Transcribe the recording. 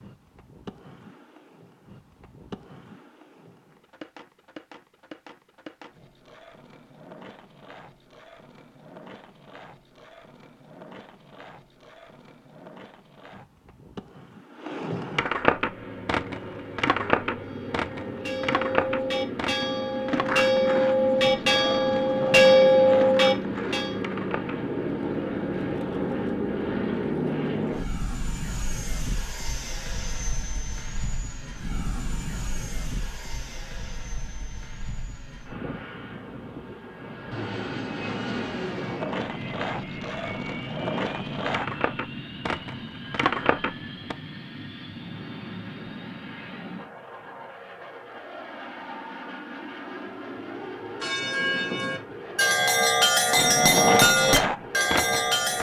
(no speech)